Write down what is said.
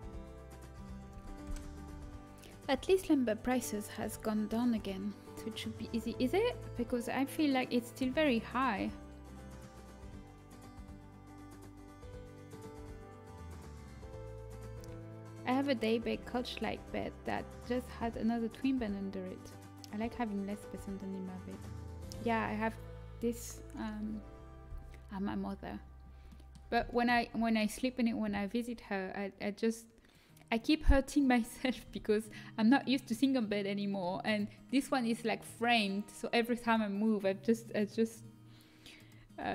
At least lumber prices has gone down again, so it should be easy. Is it? Because I feel like it's still very high. I have a daybed couch-like bed that just has another twin bed under it. I like having less space underneath my bed. Yeah, I have this at my mother. But when I sleep in it, when I visit her, I keep hurting myself because I'm not used to single bed anymore, and this one is like framed, so every time I move I just